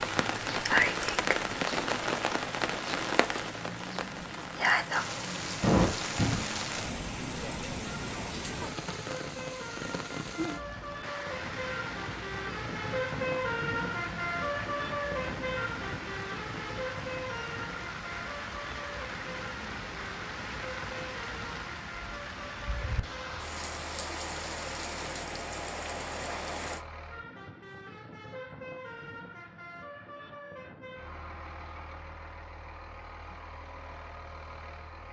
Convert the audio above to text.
Harinig. Jajda.